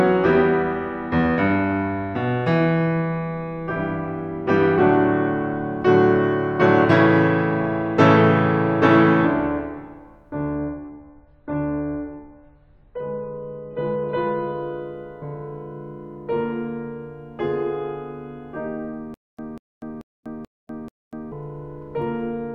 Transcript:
(no speech)